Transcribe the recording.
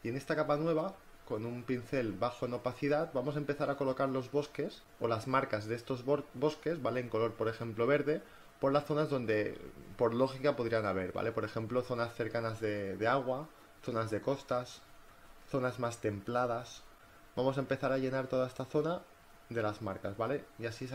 Y en esta capa nueva, con un pincel bajo en opacidad, vamos a empezar a colocar los bosques o las marcas de estos bosques, ¿vale? En color, por ejemplo, verde, por las zonas donde, por lógica, podrían haber, ¿vale? Por ejemplo, zonas cercanas de agua, zonas de costas, zonas más templadas. Vamos a empezar a llenar toda esta zona de las marcas, ¿vale? Y así